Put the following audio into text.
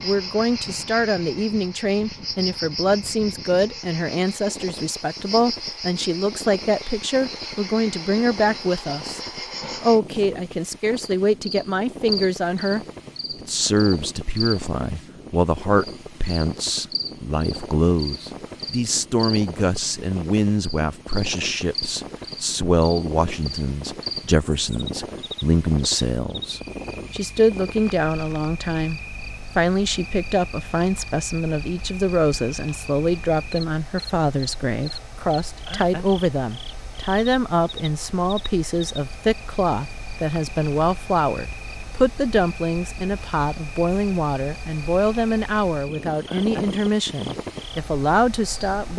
We're going to start on the evening train, and if her blood seems good and her ancestors respectable, and she looks like that picture, we're going to bring her back with us. Oh, Kate, I can scarcely wait to get my fingers on her. It serves to purify, while the heart pants, life glows. These stormy gusts and winds waft precious ships, swelled Washingtons, Jeffersons, Lincoln's sails. She stood looking down a long time. Finally, she picked up a fine specimen of each of the roses and slowly dropped them on her father's grave, crossed tight over them. Tie them up in small pieces of thick cloth that has been well floured. Put the dumplings in a pot of boiling water and boil them an hour without any intermission. If allowed to stop